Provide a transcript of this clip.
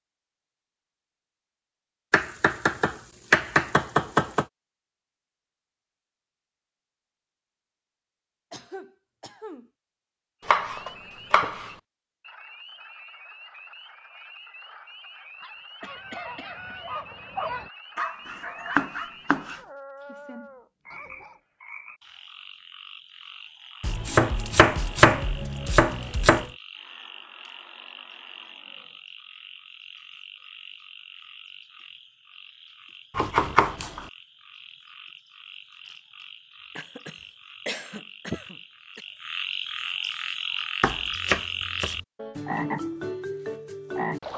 Kesin.